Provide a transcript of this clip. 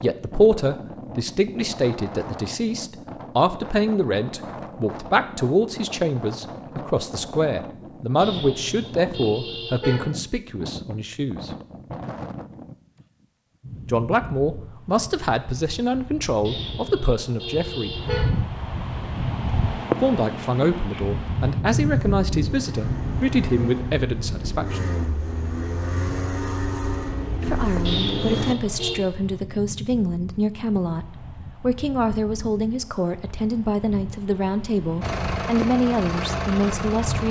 Yet the porter distinctly stated that the deceased, after paying the rent, walked back towards his chambers across the square, the mud of which should therefore have been conspicuous on his shoes. John Blackmore must have had possession and control of the person of Geoffrey. Thorndyke flung open the door, and as he recognised his visitor, greeted him with evident satisfaction. For Ireland, but a tempest drove him to the coast of England near Camelot, where King Arthur was holding his court attended by the Knights of the Round Table and many others, the most illustrious